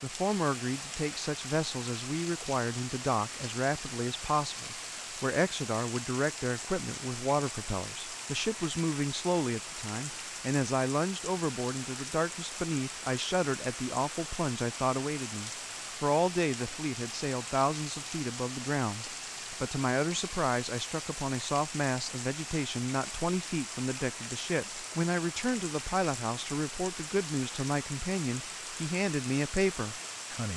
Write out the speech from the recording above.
The former agreed to take such vessels as we required him to dock as rapidly as possible, where Exodar would direct their equipment with water propellers. The ship was moving slowly at the time, and as I lunged overboard into the darkness beneath, I shuddered at the awful plunge I thought awaited me. For all day the fleet had sailed thousands of feet above the ground, but to my utter surprise I struck upon a soft mass of vegetation not 20 feet from the deck of the ship. When I returned to the pilot house to report the good news to my companion, he handed me a paper. "Honey,